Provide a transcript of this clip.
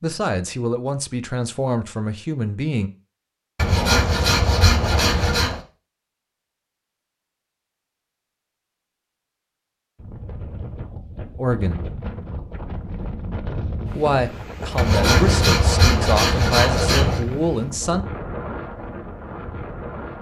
Besides, he will at once be transformed from a human being organ. Why, Comrade Bristol sneaks off and buys us a woolen sun.